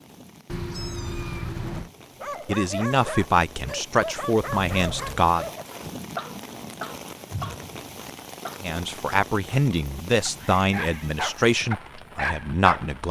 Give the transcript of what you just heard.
It is enough if I can stretch forth my hands to God. Hands for apprehending this thine administration I have not neglected.